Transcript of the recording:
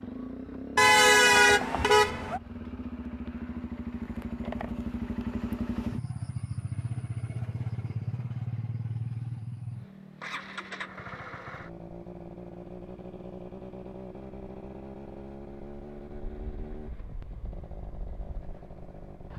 (no speech)